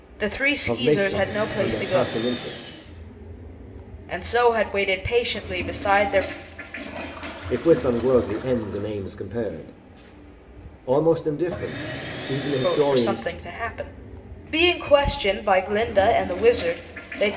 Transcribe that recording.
The three skeezers had no place to go, and so had waited patiently beside their... If with unworldly ends and aims compared, almost indifferent, even historians... for something to happen. Being questioned by Glinda and the wizard,